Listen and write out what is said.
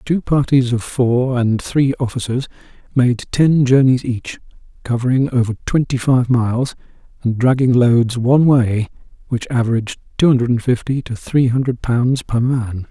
2 parties of 4 and 3 officers made 10 journeys each, covering over 25 miles and dragging loads one way, which averaged 250 to 300 pounds per man.